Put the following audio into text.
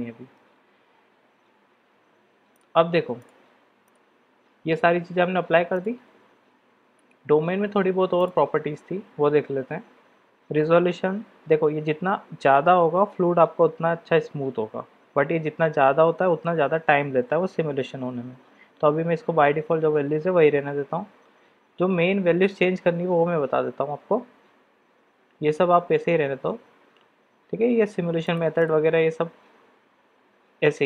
अभी। अब देखो ये सारी चीज़ें हमने अप्लाई कर दी। डोमेन में थोड़ी बहुत और प्रॉपर्टीज़ थी, वो देख लेते हैं। रिजोल्यूशन देखो, ये जितना ज़्यादा होगा फ्लूइड आपका उतना अच्छा स्मूथ होगा, बट ये जितना ज़्यादा होता है उतना ज़्यादा टाइम लेता है वो सिमुलेशन होने में। तो अभी मैं इसको बाय डिफ़ॉल्ट जो वैल्यूज़ है वही रहने देता हूँ। जो मेन वैल्यूज़ चेंज करनी है वो मैं बता देता हूँ आपको। ये सब आप ऐसे ही रहने दो, ठीक है। ये सिमुलेशन मेथड वगैरह ये सब ऐसे